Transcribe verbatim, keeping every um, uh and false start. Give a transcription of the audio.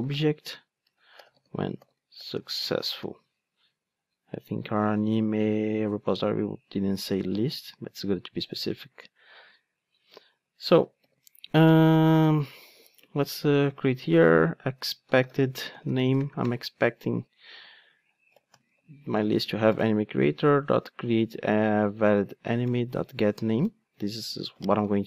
object when successful. I think our anime repository didn't say list, but it's good to be specific. So um, let's uh, create here expected name. I'm expecting my list to have anime creator dot create uh, valid anime dot get name. This is what I'm going